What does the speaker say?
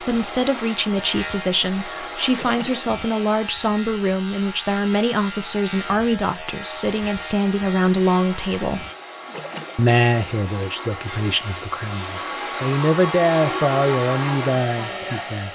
but instead of reaching the chief position, she finds herself in a large somber room in which there are many officers and army doctors sitting and standing around a long table. Mayor here urged the occupation of the Kremlin. "They never dare fire on you there," he said.